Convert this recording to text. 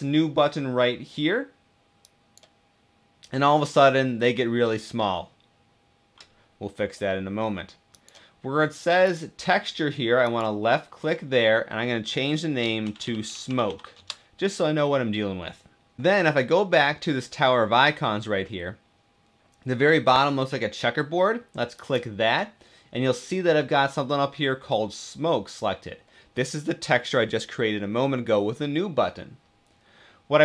new button right here, and all of a sudden they get really small. We'll fix that in a moment. Where it says texture here, I want to left click there, and I'm going to change the name to smoke, just so I know what I'm dealing with. Then if I go back to this tower of icons right here, the very bottom looks like a checkerboard. Let's click that, and you'll see that I've got something up here called smoke selected. This is the texture I just created a moment ago with a new button.